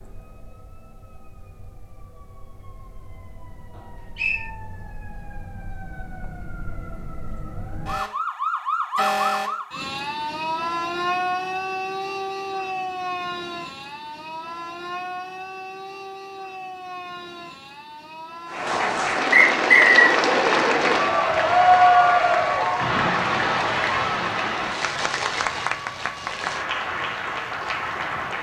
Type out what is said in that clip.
(no speech)